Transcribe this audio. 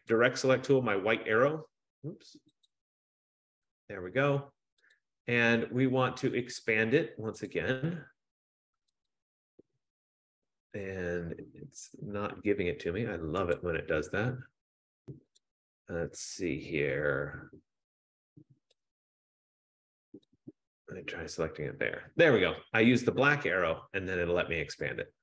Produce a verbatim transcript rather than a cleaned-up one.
direct select tool, my white arrow. Oops. There we go. And we want to expand it once again. And it's not giving it to me. I love it when it does that. Let's see here. I try selecting it there. There we go. I use the black arrow and then it'll let me expand it.